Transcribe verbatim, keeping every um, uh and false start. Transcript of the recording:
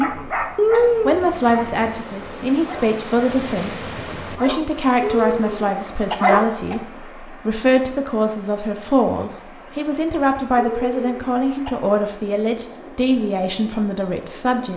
When Maslowa's advocate, in his speech for the defence, wishing to characterize Maslowa's personality, referred to the causes of her fall, he was interrupted by the President calling him to order for the alleged deviation from the direct subject.